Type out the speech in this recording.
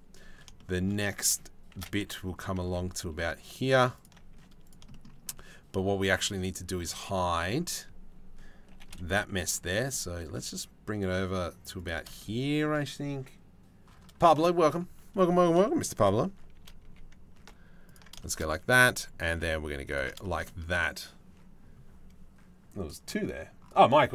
The next bit will come along to about here. But what we actually need to do is hide that mess there. So let's just bring it over to about here, I think. Pablo, welcome. Welcome, welcome, welcome, Mr. Pablo. Let's go like that. And then we're going to go like that. There was 2 there. Oh, Mike.